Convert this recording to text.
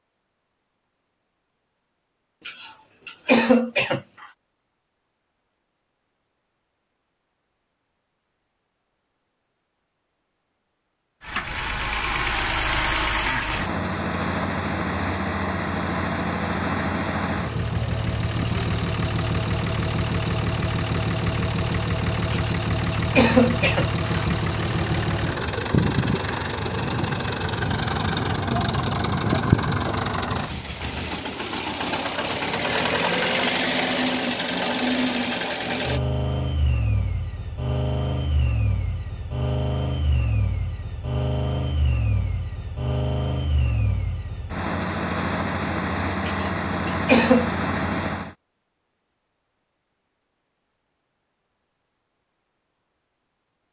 (no speech)